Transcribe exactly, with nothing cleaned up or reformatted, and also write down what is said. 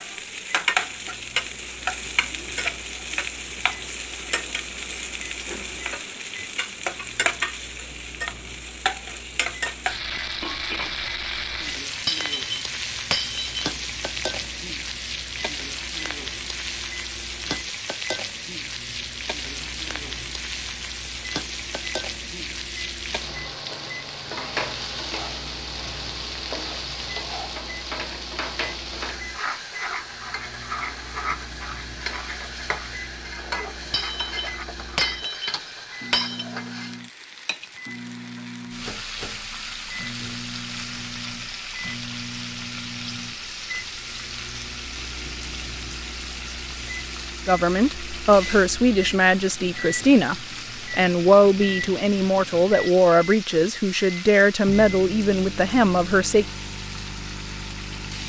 Government of Her Swedish Majesty Christina, and woe be to any mortal that wore a breeches who should dare to meddle even with the hem of her sacred